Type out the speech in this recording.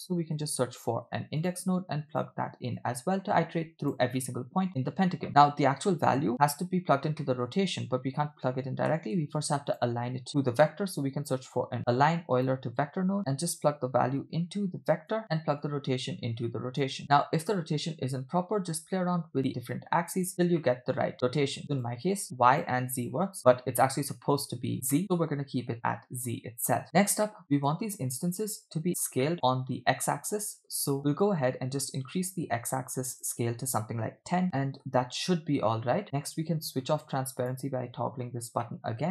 So we can just search for an index node and plug that in as well to iterate through every single point in the pentagon. Now the actual value has to be plugged into the rotation, but we can't plug it in directly. We first have to align it to the vector. So we can search for an align Euler to vector node and just plug the value into the vector and plug the rotation into the rotation. Now if the rotation isn't proper, just play around with the different axes till you get the right rotation. So in my case, Y and Z works, but it's actually supposed to be Z, so we're going to keep it at Z itself. Next up, we want these instances to be scaled on the x-axis, so we'll go ahead and just increase the x-axis scale to something like 10, and that should be all right. Next, we can switch off transparency by toggling this button again.